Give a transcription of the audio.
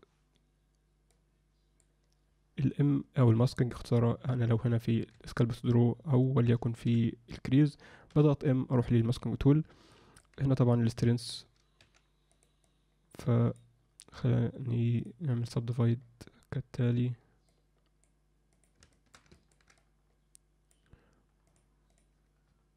الام او الماسكينج اختصارها. انا لو هنا في سكالبس درو او وليكن في الكريز بضغط ام اروح للماسكينج تول. هنا طبعا السترينث، فخليني نعمل سب ديفايد كالتالي.